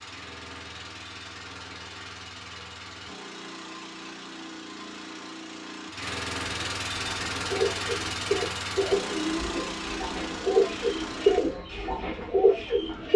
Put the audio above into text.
(no speech)